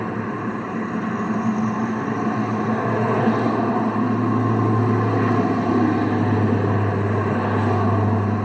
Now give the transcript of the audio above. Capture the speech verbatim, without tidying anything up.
(no speech)